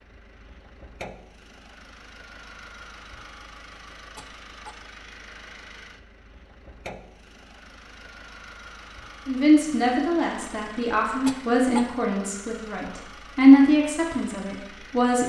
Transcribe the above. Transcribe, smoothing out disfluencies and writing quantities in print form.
Convinced nevertheless that the offer was in accordance with right, and that the acceptance of it was